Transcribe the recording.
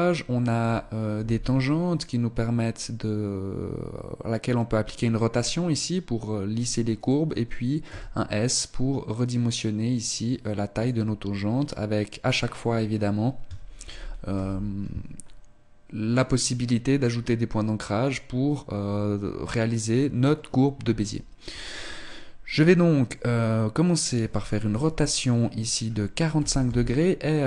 On a des tangentes qui nous permettent à laquelle on peut appliquer une rotation ici pour lisser les courbes, et puis un S pour redimensionner ici la taille de nos tangentes, avec à chaque fois évidemment la possibilité d'ajouter des points d'ancrage pour réaliser notre courbe de Bézier. Je vais donc commencer par faire une rotation ici de 45 degrés et